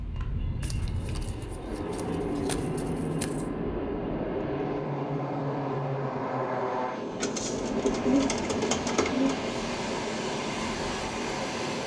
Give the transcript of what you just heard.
(no speech)